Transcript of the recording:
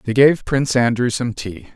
They gave Prince Andrew some tea.